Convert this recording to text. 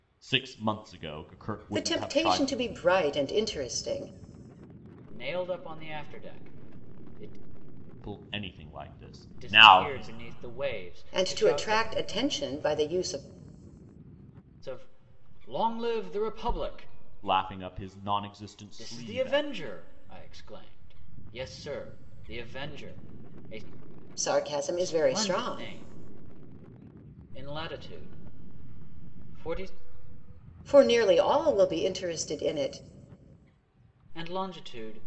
6 months ago, Kirk wouldn't have tried. The temptation to be bright and interesting. Nailed up on the afterdeck. It pull anything like this. Disappeared beneath the waves. And to attract attention by the use of "Long live the Republic!" Laughing up his non-existent sleeve. This is the Avenger, I exclaimed. Yes, sir, the Avenger. Sarcasm is very strong. Name. In latitude 40. For nearly all will be interested in it. And longitude